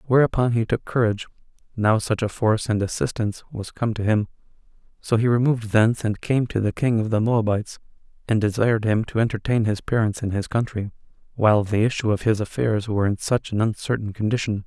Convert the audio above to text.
Whereupon he took courage, now such a force and assistance was come to him. So he removed thence and came to the king of the Moabites, and desired him to entertain his parents in his country, while the issue of his affairs were in such an uncertain condition.